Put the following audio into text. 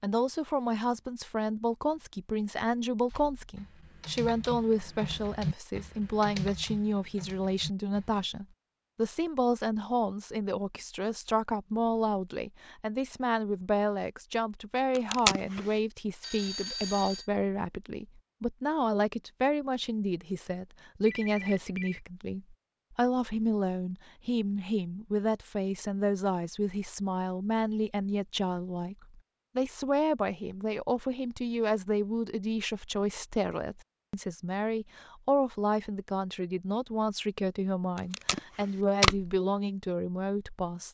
And also for my husband's friend Bolkonsky, Prince Andrew Bolkonsky," she went on with special emphasis, implying that she knew of his relation to Natasha. The cymbals and horns in the orchestra struck up more loudly, and this man with bare legs jumped very high and waved his feet about very rapidly. "But now I like it very much indeed," he said, looking at her significantly. "I love him alone, him, with that face and those eyes, with his smile, manly and yet childlike. They swear by him, they offer him to you as they would a dish of choice sterlet." Princess Mary, or of life in the country did not once recur to her mind, and were as if belonging to a remote past.